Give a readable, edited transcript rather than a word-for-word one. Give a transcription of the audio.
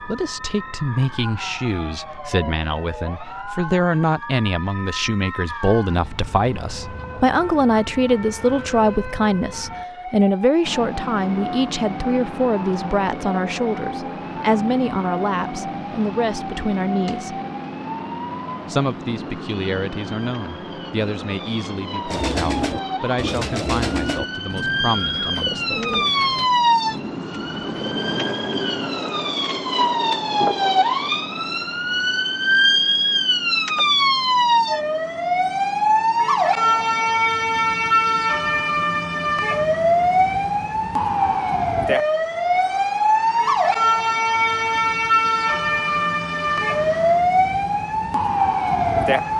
"Let us take to making shoes," said Man Elwithan, "for there are not any among the shoemakers bold enough to fight us." My uncle and I treated this little tribe with kindness, and in a very short time we each had 3 or 4 of these brats on our shoulders, as many on our laps, and the rest between our knees. Some of these peculiarities are known. The others may easily be pointed out, but I shall confine myself to the most prominent amongst them. Yeah.